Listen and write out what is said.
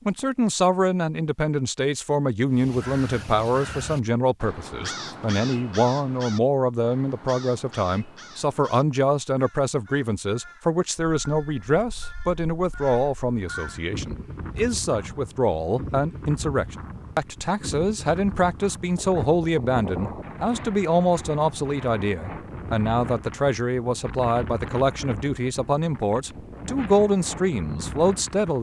When certain sovereign and independent states form a union with limited powers for some general purposes, when any one or more of them in the progress of time suffer unjust and oppressive grievances for which there is no redress but in a withdrawal from the association, is such withdrawal an insurrection? In fact, taxes had in practice been so wholly abandoned as to be almost an obsolete idea, and now that the treasury was supplied by the collection of duties upon imports, two golden streams flowed steadily